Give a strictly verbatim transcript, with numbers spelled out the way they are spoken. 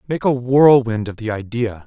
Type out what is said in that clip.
Make a whirlwind of the idea.